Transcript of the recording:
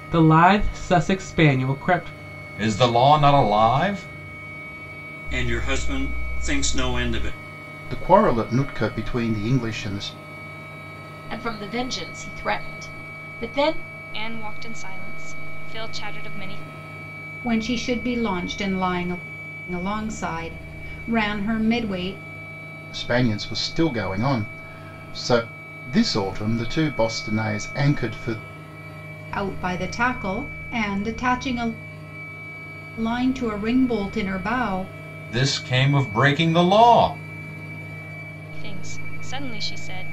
The lithe Sussex spaniel crept. Is the law not alive? And your husband thinks no end of it. The quarrel at Nootka between the English and the... And from the vengeance he threatened. But then... Anne walked in silence. Phil chattered of many... When she should be launched and lying alongside, ran her midway... The Spaniards were still going on. So, this autumn the two Bostonnais anchored for... Out by the tackle, and attaching a line to a ring bolt in her bow... This came of breaking the law. Things. Suddenly she said,